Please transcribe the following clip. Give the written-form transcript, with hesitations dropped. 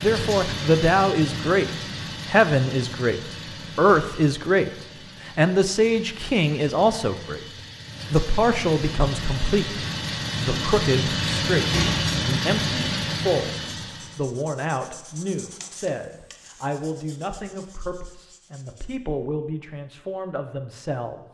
Therefore, the Tao is great, heaven is great, earth is great, and the sage king is also great. The partial becomes complete, the crooked straight, the empty full, the worn out new. Said, I will do nothing of purpose, and the people will be transformed of themselves.